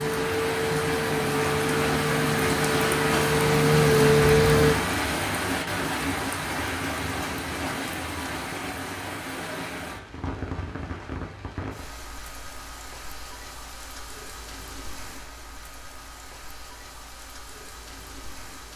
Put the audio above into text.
(no speech)